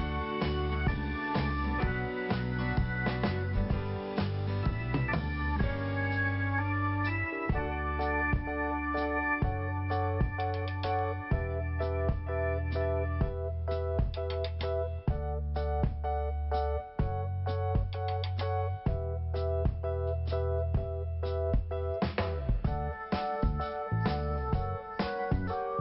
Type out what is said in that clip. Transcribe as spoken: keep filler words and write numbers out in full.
(no speech)